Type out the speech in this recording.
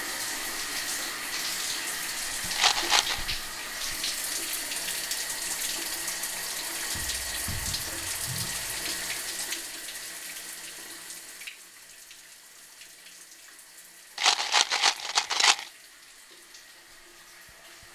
(no speech)